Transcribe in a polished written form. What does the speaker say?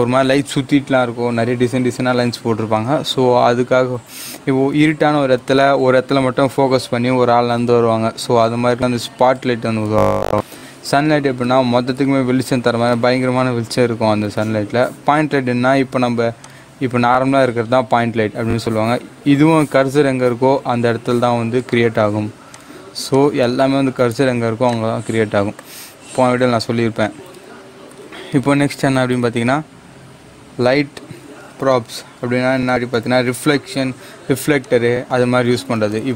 ஒரு மாதிரி லைட் சுற்றிட்டுலாம் இருக்கும், நிறைய டிசைனாக லைன்ஸ் போட்டிருப்பாங்க. ஸோ அதுக்காக இப்போ இருட்டான ஒரு இடத்துல மட்டும் ஃபோக்கஸ் பண்ணி ஒரு ஆள் நடந்து வருவாங்க. ஸோ அது மாதிரி அந்த ஸ்பாட் லைட் வந்து உதவும். சன்லைட் எப்படின்னா மொத்தத்துக்குமே வெளிச்சம் தர மாதிரி பயங்கரமான வெளிச்சம் இருக்கும் அந்த சன்லைட்டில். பாயிண்ட் லைட்னா இப்போ நார்மலாக இருக்கிறது தான் பாயிண்ட் லைட் அப்படின்னு சொல்லுவாங்க. இதுவும் கர்சர் எங்கே இருக்கோ அந்த இடத்துல தான் வந்து க்ரியேட் ஆகும். ஸோ எல்லாமே வந்து கர்சர் எங்கே இருக்கோ அங்கே தான் க்ரியேட் ஆகும். போன வீடியோவில் நான் சொல்லியிருப்பேன். இப்போ நெக்ஸ்ட் என்ன அப்படின்னு பார்த்தீங்கன்னா லைட் ப்ராப்ஸ் அப்படின்னா என்ன அப்படி பார்த்தீங்கன்னா ரிஃப்ளெக்டரு அது மாதிரி யூஸ் பண்ணுறது.